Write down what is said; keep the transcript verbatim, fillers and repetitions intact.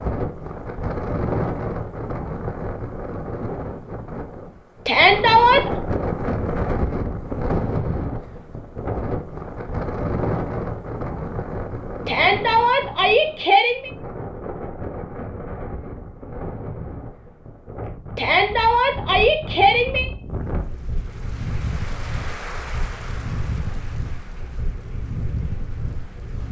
ten dollars? ten dollars? Are you kidding me? ten dollars? Are you kidding me?